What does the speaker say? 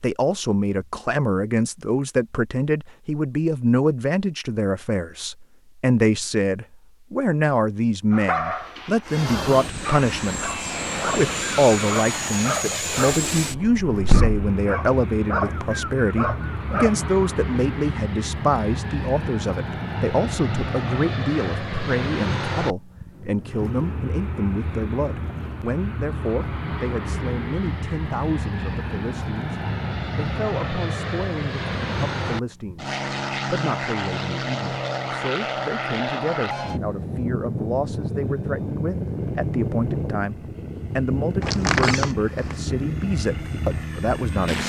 They also made a clamor against those that pretended he would be of no advantage to their affairs. And they said, Where now are these men? Let them be brought to punishment, with all the like things that multitudes usually say when they are elevated with prosperity, against those that lately had despised the authors of it. They also took a great deal of prey and cattle, and killed them and ate them with their blood. When, therefore, they had slain many 10,000s of the Philistines, they fell upon spoiling the camp of the Philistines, but not till late in the evening. So they came together, out of fear of the losses they were threatened with at the appointed time. And the multitude were numbered at the city Bezek, but that was not exceeded.